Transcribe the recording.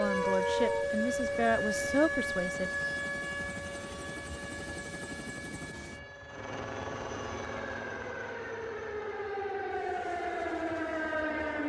on board ship, and Mrs. Barrett was so persuasive.